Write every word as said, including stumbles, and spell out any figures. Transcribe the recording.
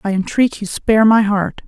I entreat you spare my heart.